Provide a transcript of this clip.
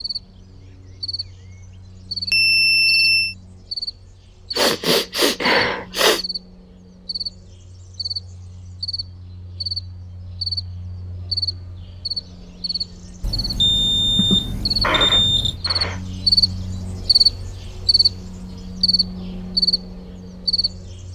(no speech)